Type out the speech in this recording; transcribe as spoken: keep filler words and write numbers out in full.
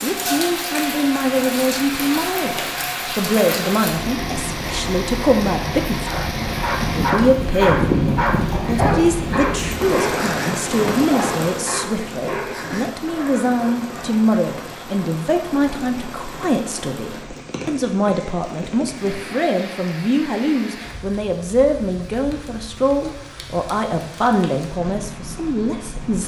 Which means handing my resignation tomorrow. The blow to the money, especially to Comrade Bickenstein, will be a pain for me, but it is the truest kindness to administer it swiftly. Let me resign tomorrow and devote my time to quiet study. The heads of my department must refrain from view-halloos when they observe me going for a stroll, or I abandon commerce for some lessons.